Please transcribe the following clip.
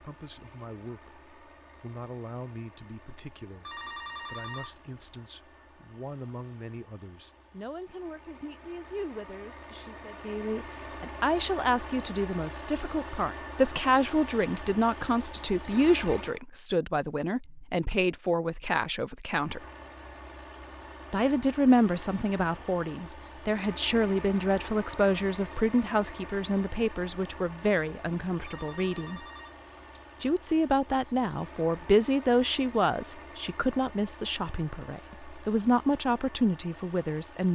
compass of my work will not allow me to be particular, but I must instance one among many others. No one can work as neatly as you, Withers, she said gaily, and I shall ask you to do the most difficult part. This casual drink did not constitute the usual drink stood by the winner and paid for with cash over the counter. Diva did remember something about hoarding. There had surely been dreadful exposures of prudent housekeepers in the papers which were very uncomfortable reading. She would see about that now, for, busy though she was, she could not miss the shopping parade. There was not much opportunity for Withers and